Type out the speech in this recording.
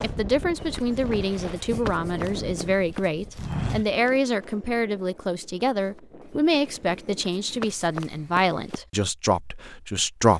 If the difference between the readings of the two barometers is very great, and the areas are comparatively close together, we may expect the change to be sudden and violent. Just dropped